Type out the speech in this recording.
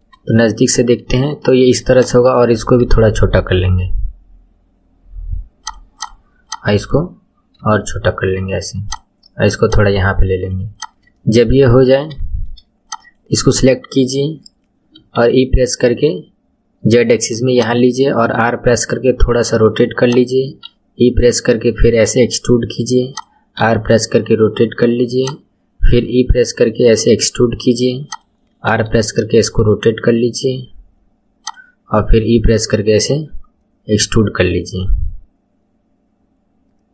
तो नज़दीक से देखते हैं तो ये इस तरह से होगा, और इसको भी थोड़ा छोटा कर लेंगे, इसको और छोटा कर लेंगे ऐसे, और इसको थोड़ा यहाँ पे ले लेंगे। जब ये हो जाए इसको सिलेक्ट कीजिए और ई प्रेस करके जेड एक्सिस में यहाँ लीजिए, और आर प्रेस करके थोड़ा सा रोटेट कर लीजिए। ई प्रेस करके फिर ऐसे एक्सट्रूड कीजिए, आर प्रेस करके रोटेट कर लीजिए, फिर ई प्रेस करके ऐसे एक्सट्रूड कीजिए, आर प्रेस करके इसको रोटेट कर लीजिए, और फिर ई प्रेस करके ऐसे एक्सट्रूड कर लीजिए।